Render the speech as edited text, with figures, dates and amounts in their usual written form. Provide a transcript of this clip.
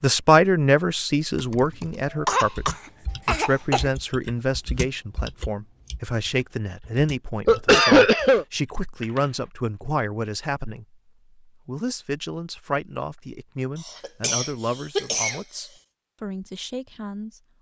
The spider never ceases working at her carpet, which represents her investigation platform. If I shake the net at any point with a straw, she quickly runs up to inquire what is happening. Will this vigilance frighten off the ichneumon and other lovers of omelets? Offering to shake hands